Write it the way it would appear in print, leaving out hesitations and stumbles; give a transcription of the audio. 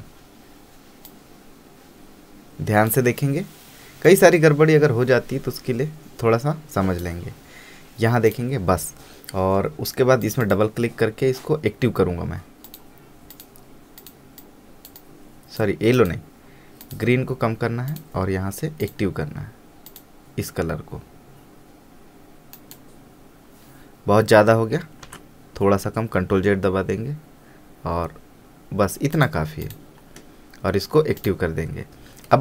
ध्यान से देखेंगे, कई सारी गड़बड़ी अगर हो जाती है तो उसके लिए थोड़ा सा समझ लेंगे। यहाँ देखेंगे बस, और उसके बाद इसमें डबल क्लिक करके इसको एक्टिव करूँगा मैं, सॉरी येलो नहीं, ग्रीन को कम करना है और यहाँ से एक्टिव करना है इस कलर को। बहुत ज़्यादा हो गया, थोड़ा सा कम, Ctrl+Z दबा देंगे और बस इतना काफ़ी है और इसको एक्टिव कर देंगे।